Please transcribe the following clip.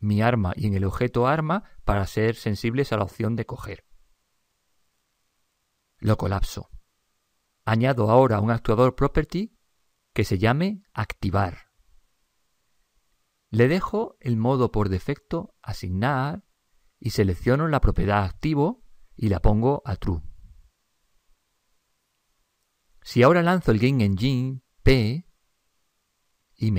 mi arma y en el objeto arma para ser sensibles a la opción de coger. Lo colapso. Añado ahora un actuador property que se llame activar. Le dejo el modo por defecto asignar y selecciono la propiedad activo y la pongo a true. Si ahora lanzo el GameEngine P y